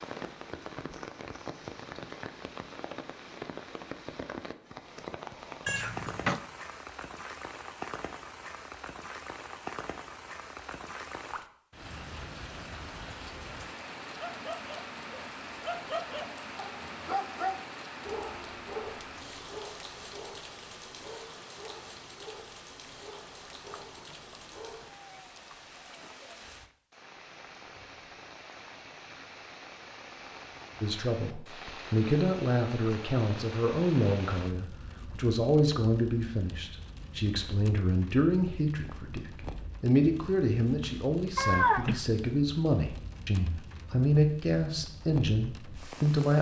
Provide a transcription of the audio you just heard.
His trouble, and he could not laugh at her accounts of her own Melancolia, which was always going to be finished. She explained her enduring hatred for Dick, and made it clear to him that she only sat for the sake of his money. I mean a gas engine into my